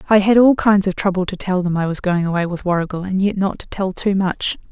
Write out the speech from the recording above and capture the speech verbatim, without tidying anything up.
I had all kinds of trouble to tell them I was going away with Warrigal, and yet not to tell too much.